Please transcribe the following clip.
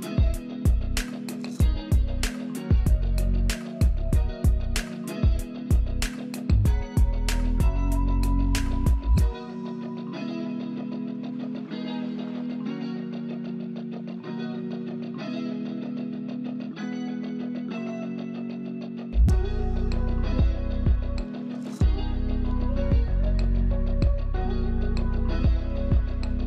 (no speech)